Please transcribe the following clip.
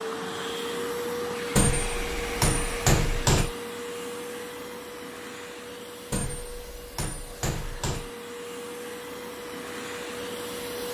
(no speech)